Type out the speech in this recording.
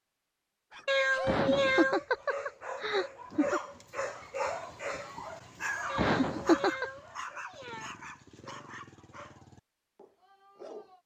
(no speech)